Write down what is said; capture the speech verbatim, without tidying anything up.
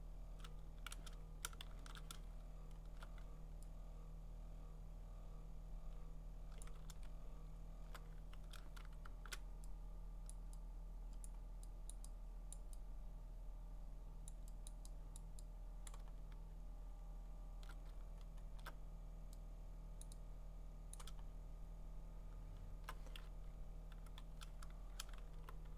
(no speech)